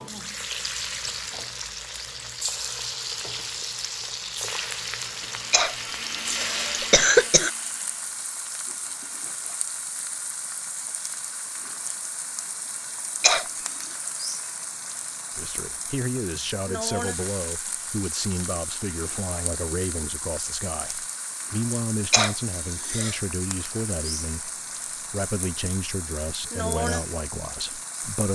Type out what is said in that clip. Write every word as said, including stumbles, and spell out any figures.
Here he is, shouted no several below, who had seen Bob's figure flying like a raven's across the sky. Meanwhile, Miss Johnson, having finished her duties for that evening, rapidly changed her dress and no went out likewise. But